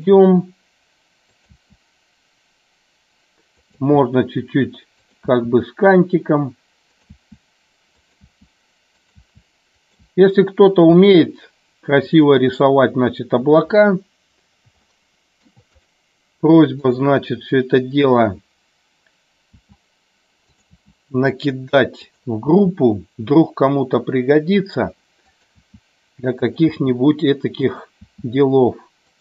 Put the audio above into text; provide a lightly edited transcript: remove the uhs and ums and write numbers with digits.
Можно чуть-чуть как бы с кантиком. Если кто-то умеет красиво рисовать, значит, облака, просьба, значит, все это дело накидать в группу, вдруг кому-то пригодится для каких-нибудь этих делов.